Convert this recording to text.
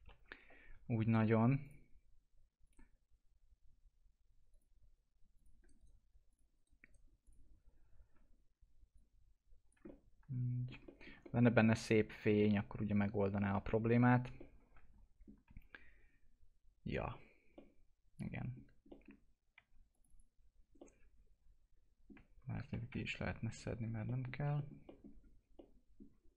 úgy nagyon. Lenne benne szép fény, akkor ugye megoldaná a problémát. Ja, igen. Már ki is lehetne szedni, mert nem kell.